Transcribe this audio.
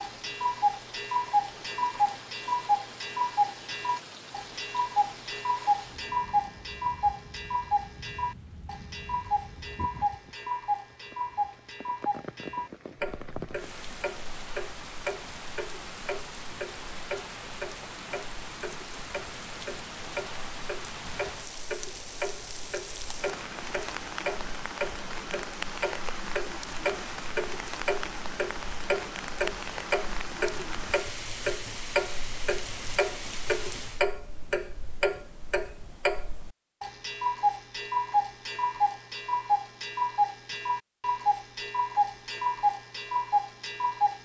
(no speech)